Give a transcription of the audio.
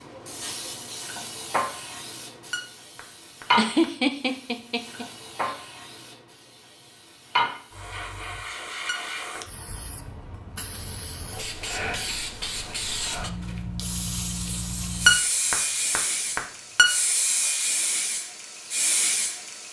(no speech)